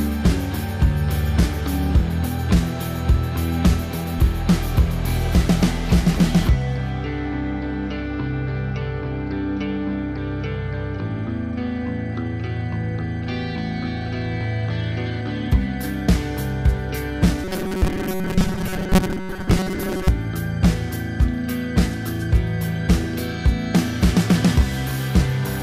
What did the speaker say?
(no speech)